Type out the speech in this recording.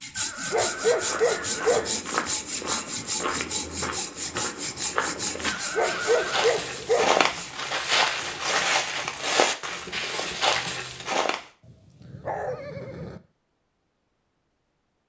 (no speech)